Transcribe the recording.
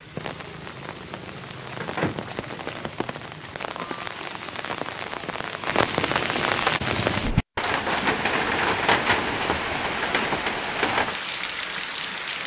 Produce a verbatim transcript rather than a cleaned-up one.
(no speech)